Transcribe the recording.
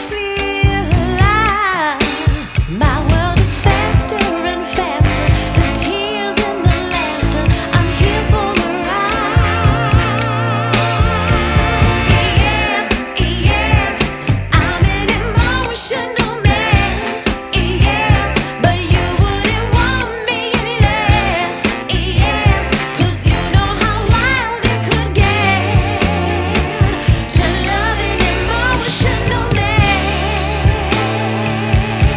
(no speech)